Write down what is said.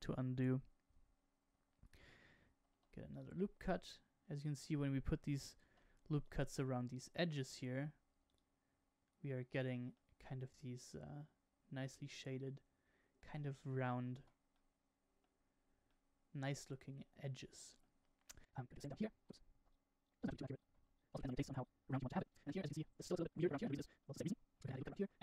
to undo. Get another loop cut. As you can see, when we put these loop cuts around these edges here, we are getting kind of these nicely shaded, kind of round, nice looking edges. I'm going to do the same down here. Oops. Doesn't have to be too accurate. Also depending on your taste on how round you want to have it. And here, as you can see, it's still a little bit weird around here. The reason is, well, the same reason. We're going to have it here.